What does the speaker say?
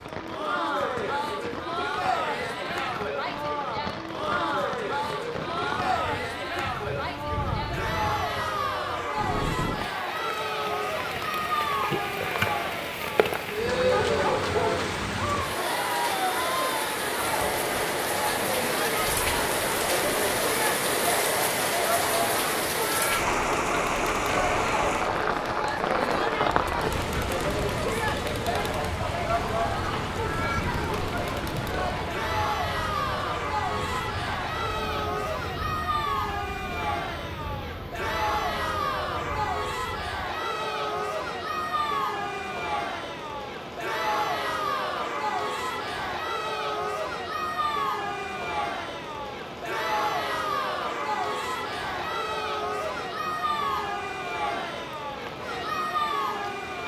(no speech)